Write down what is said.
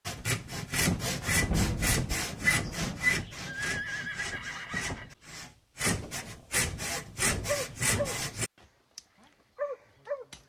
(no speech)